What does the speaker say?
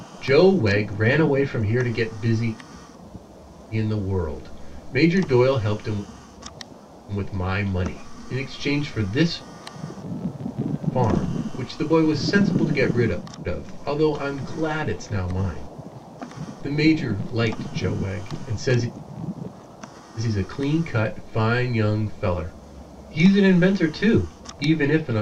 Joe Wegg ran away from here to get busy in the world. Major Doyle helped him with my money in exchange for this farm, which the boy was sensible to get rid of, although I'm glad it's now mine. The Major liked Joe Wegg and says he's a clean-cut, fine young feller. He's an inventor too, even if an